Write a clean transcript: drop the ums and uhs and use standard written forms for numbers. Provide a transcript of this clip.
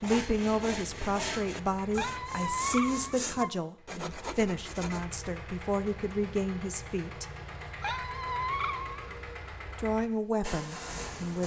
Leaping over his prostrate body, I seized the cudgel and finished the monster before he could regain his feet. Drawing a weapon, and with